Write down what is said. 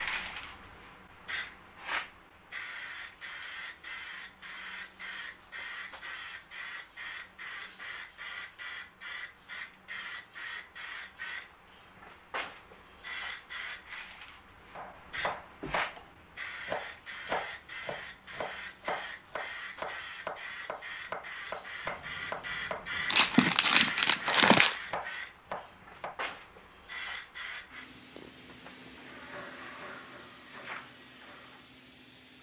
(no speech)